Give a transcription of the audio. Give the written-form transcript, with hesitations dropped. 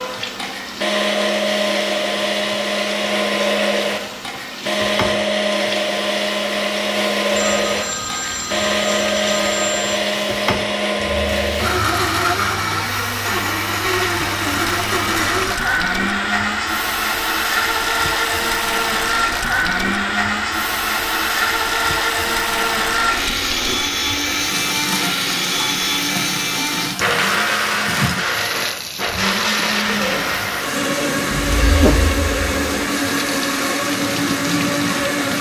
(no speech)